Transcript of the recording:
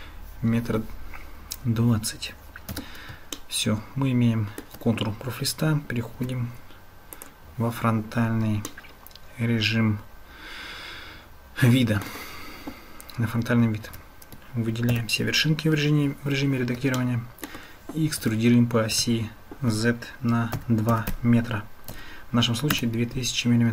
1,20 м. Все, мы имеем контур профлиста. Переходим во фронтальный режим вида. На фронтальный вид. Выделяем все вершинки в режиме редактирования и экструдируем по оси Z на 2 метра. В нашем случае 2000 мм.